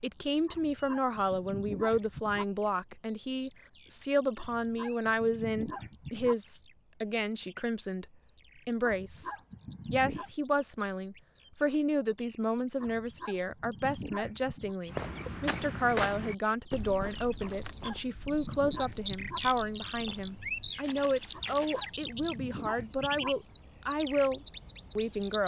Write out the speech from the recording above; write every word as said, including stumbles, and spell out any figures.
It came to me from Norhala when we rode the flying block, and he sealed upon me when I was in his, again she crimsoned, embrace. Yes, he was smiling, for he knew that these moments of nervous fear are best met jestingly. Mister Carlyle had gone to the door and opened it, and she flew close up to him, cowering behind him. I know it, oh, it will be hard, but I will, I will... Weeping girl